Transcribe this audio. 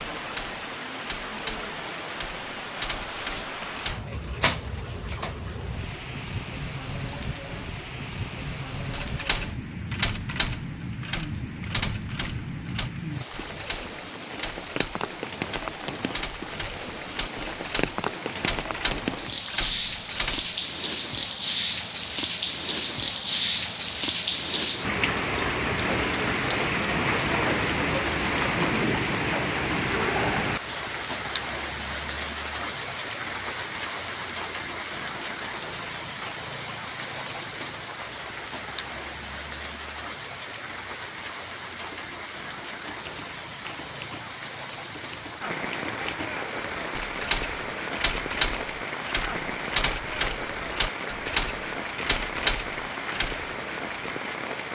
(no speech)